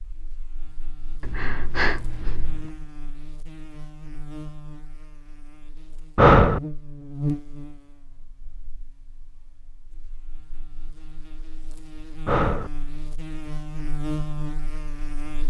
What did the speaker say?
(no speech)